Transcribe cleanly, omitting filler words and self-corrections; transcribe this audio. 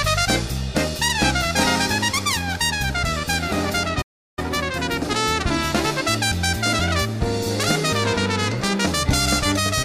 (no speech)